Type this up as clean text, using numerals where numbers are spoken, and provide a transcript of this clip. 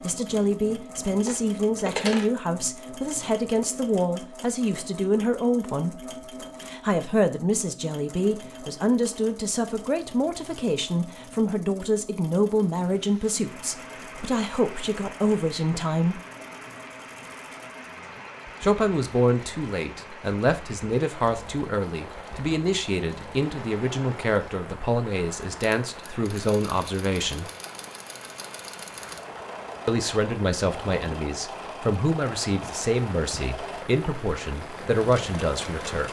Mr. Jellyby spends his evenings at her new house with his head against the wall, as he used to do in her old one. I have heard that Mrs. Jellyby was understood to suffer great mortification from her daughter's ignoble marriage and pursuits, but I hope she got over it in time. Chopin was born too late and left his native hearth too early to be initiated into the original character of the Polonaise as danced through his own observation. I really surrendered myself to my enemies, from whom I received the same mercy, in proportion, that a Russian does from a Turk.